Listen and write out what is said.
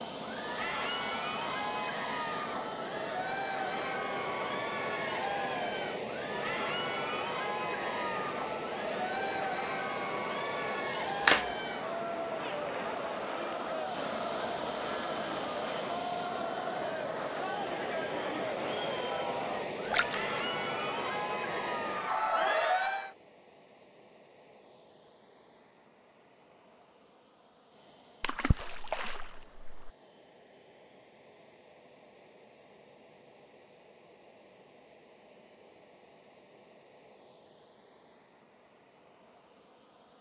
(no speech)